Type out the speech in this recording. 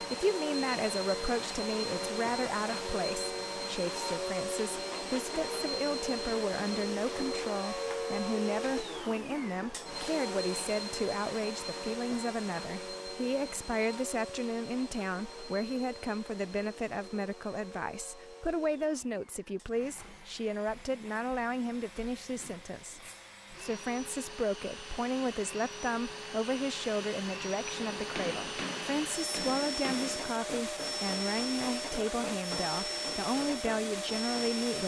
If you mean that as a reproach to me, it's rather out of place, chafed Sir Francis, whose fits of ill temper were under no control, and who never, when in them, cared what he said to outrage the feelings of another. He expired this afternoon in town, where he had come for the benefit of medical advice. Put away those notes, if you please, she interrupted, not allowing him to finish his sentence. Sir Francis broke it, pointing with his left thumb over his shoulder in the direction of the cradle. Francis swallowed down his coffee and rang the table hand bell, the only bell you generally meet with